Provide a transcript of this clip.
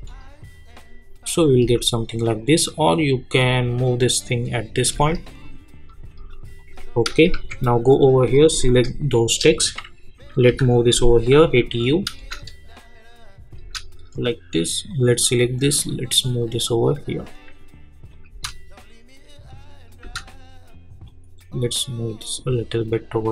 So we'll get something like this, or you can move this thing at this point. Okay, now go over here, select those text, let's move this over here, hit U like this. Let's select this, let's move this over here. Let's move this a little bit over